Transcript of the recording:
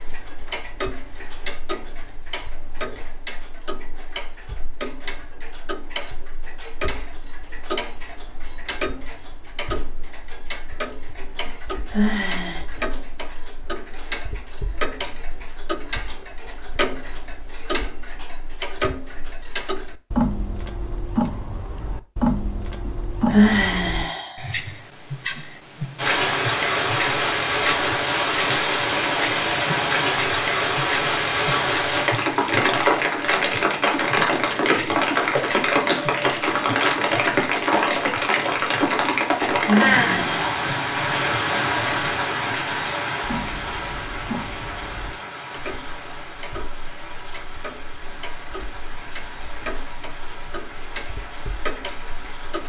(no speech)